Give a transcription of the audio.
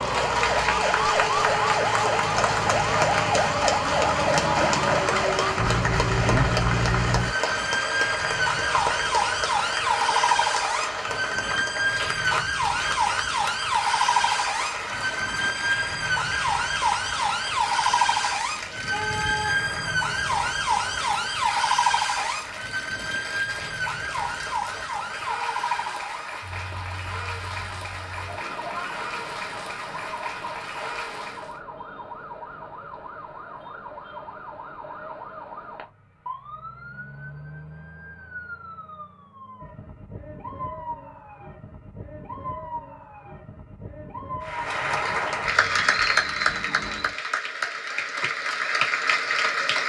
(no speech)